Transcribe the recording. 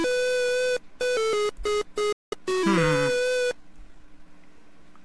(no speech)